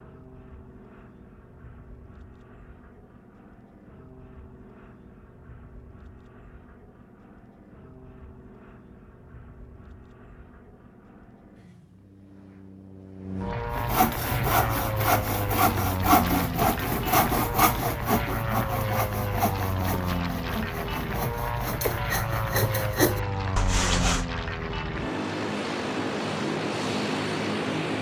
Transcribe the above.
(no speech)